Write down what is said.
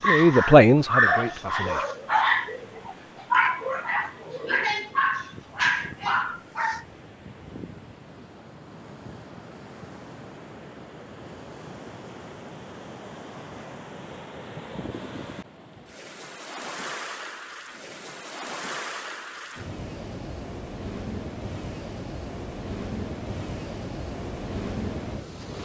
The planes had a great fascination.